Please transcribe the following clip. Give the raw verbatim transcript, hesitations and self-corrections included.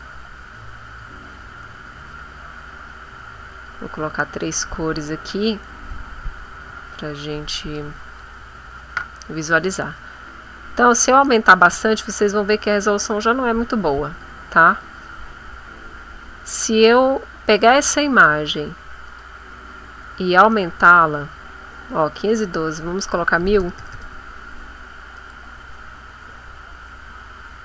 Vou colocar três cores aqui pra gente visualizar. Então, se eu aumentar bastante, vocês vão ver que a resolução já não é muito boa, tá? Se eu pegar essa imagem e aumentá-la, ó, quinhentos e doze, vamos colocar mil.